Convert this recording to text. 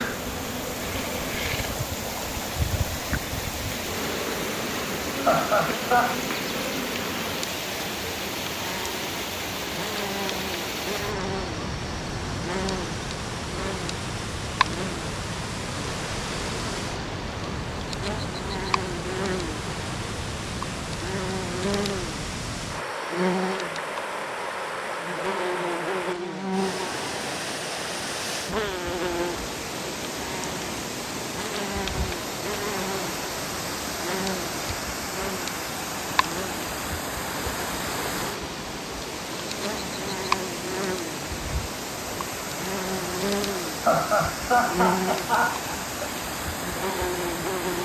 (no speech)